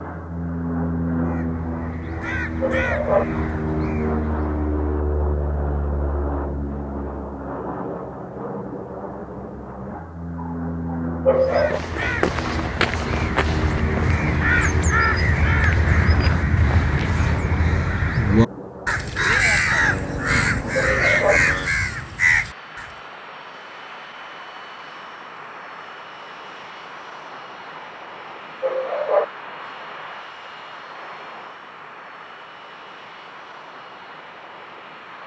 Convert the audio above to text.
(no speech)